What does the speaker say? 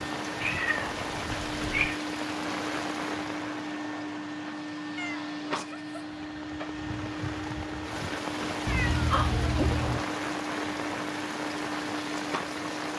(no speech)